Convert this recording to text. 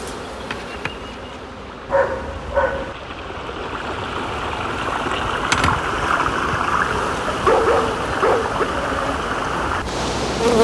(no speech)